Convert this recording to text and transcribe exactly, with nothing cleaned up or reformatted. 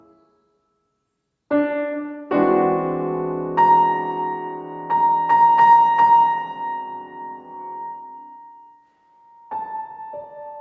(no speech)